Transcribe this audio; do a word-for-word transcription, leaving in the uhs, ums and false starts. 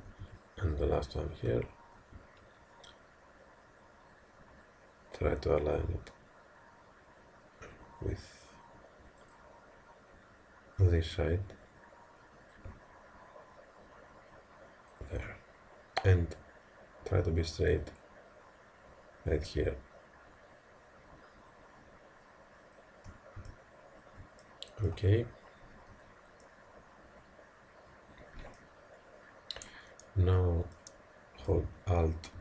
and the last one here. Try to align it with this side there, and try to be straight right here. Okay, now hold Alt